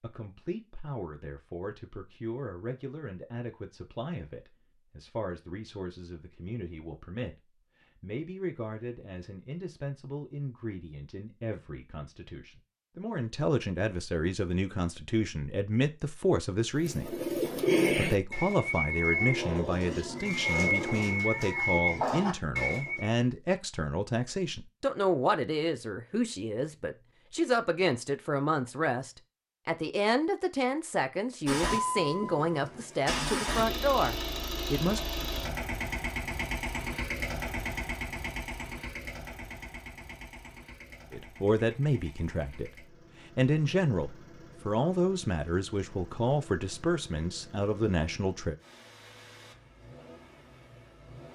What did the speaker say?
A complete power, therefore, to procure a regular and adequate supply of it, as far as the resources of the community will permit, may be regarded as an indispensable ingredient in every constitution. The more intelligent adversaries of the new Constitution admit the force of this reasoning, but they qualify their admission by a distinction between what they call internal and external taxation. Don't know what it is or who she is, but she's up against it for a month's rest. At the end of the 10 seconds, you will be seen going up the steps to the front door. It must... or that may be contracted. And in general, for all those matters which will call for disbursements out of the national trip.